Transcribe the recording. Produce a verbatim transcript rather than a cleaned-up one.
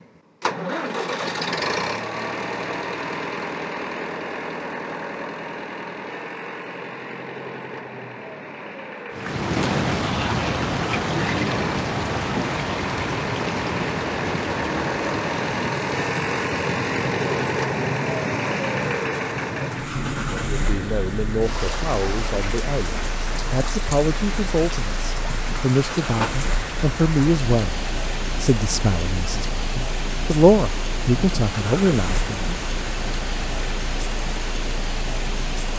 Norfolk House on the island. That's apology for Bolton's, for Mister Barton, and for me as well, said the smiling Missus Barton. But, Laura, we can talk it over, laughing.